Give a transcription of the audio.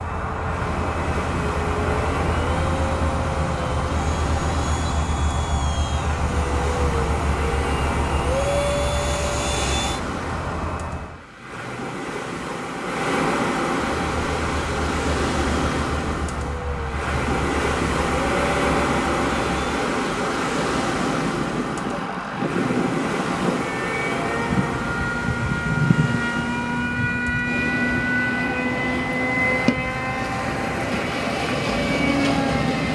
(no speech)